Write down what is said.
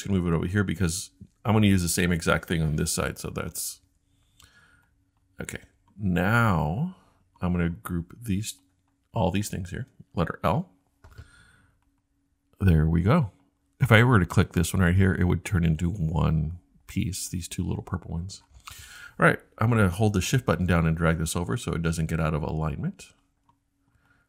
going to move it over here because I'm going to use the same exact thing on this side. So that's okay. Now I'm going to group all these things here. Letter L. There we go. If I were to click this one right here, it would turn into one piece, these two little purple ones. All right, I'm going to hold the shift button down and drag this over so it doesn't get out of alignment.